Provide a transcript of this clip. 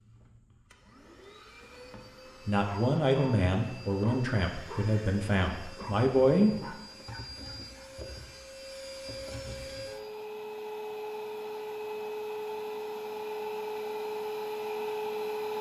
Not one idle man or lone tramp could have been found. My boy?